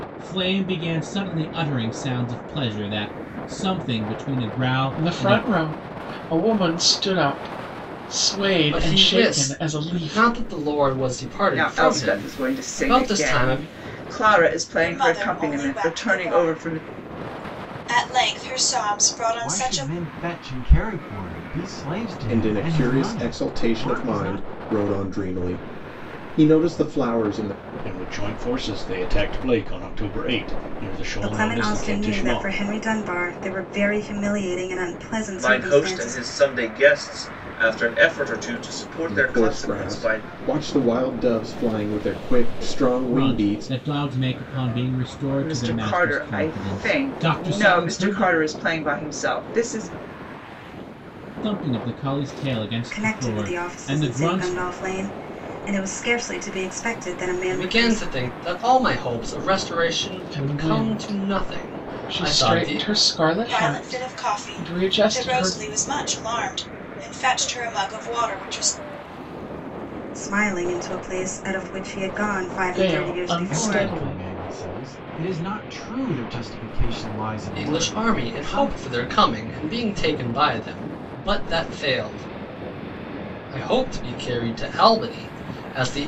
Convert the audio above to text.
Flame began suddenly uttering sounds of pleasure that something between a growl... In the front row, a woman stood up, swayed and shaken as a leaf. Not that the Lord was departed from him. Elspeth was going to sing about this time. Clara is playing for accompaniment, returning over from the... At length, her sobs brought on such a... Why should men fetch and carry for her? These slaves do. And in a curious exaltation of mind, rode on dreamily. He noticed the flowers in the... And with joint forces, they attacked Blake on October 8, near the shoal known as the Kentish knew that for Henry Dunbar, they were very humiliating and unpleasant circumstances. Mine host and his Sunday guests, after an effort or two to support their consequence by... Watch the wild doves flying with their quick, strong wing beats that dogs make upon being restored to their master's Carter, confidence. I think... Mr. Carter is playing by himself. This is... Thumping of the collie's tail against connected the floor, with the offices and the grunts... Gundolph Lane. And it was scarcely to be expected that a man would... I began to think that all my hopes of restoration had come to nothing. She straightened her scarlet hat and readjusted her... Rosalie was much alarmed, and fetched her a mug of water, which was... Smiling into a place out of which he had gone 35 years before. It is not true their justification lies in the English army had hoped for their coming and being taken by them, but that failed. I hoped to be carried to Albany, as the